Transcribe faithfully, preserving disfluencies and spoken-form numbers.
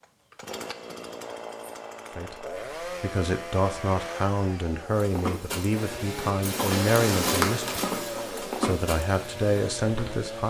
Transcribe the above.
Right? Because it doth not hound and hurry me, but leaveth me time for merriment and mischief, so that I have today ascended this high